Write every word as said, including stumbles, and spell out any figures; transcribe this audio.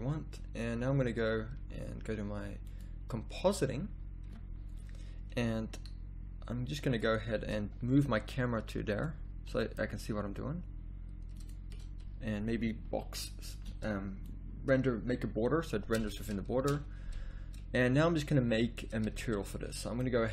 want. And now I'm going to go and go to my compositing, and I'm just going to go ahead and move my camera to there so I can see what I'm doing, and maybe box um, render, make a border so it renders within the border. And now I'm just going to make a material for this. So I'm going to go ahead